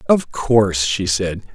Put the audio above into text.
"Of course," she said.